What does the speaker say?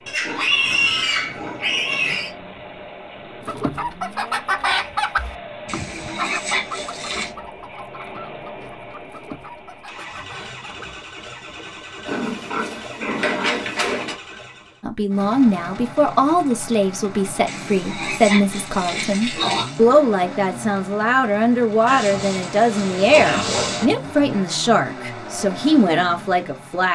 Not be long now before all the slaves will be set free, said Mrs. Carleton. Blow like that sounds louder underwater than it does in the air. And it frightened the shark, so he went off like a flash.